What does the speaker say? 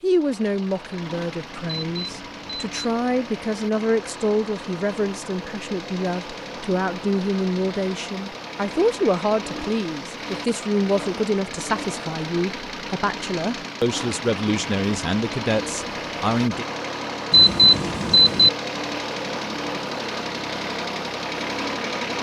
He was no mockingbird of praise, to try, because another extolled what he reverenced and passionately loved, to outdo him in laudation. I thought you were hard to please, if this room wasn't good enough to satisfy you, a bachelor. Socialist revolutionaries and the cadets are engaged.